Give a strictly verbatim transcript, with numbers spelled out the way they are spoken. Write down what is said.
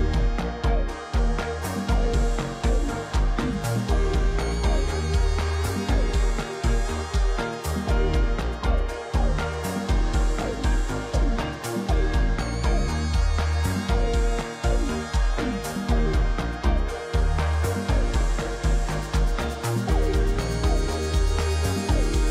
(no speech)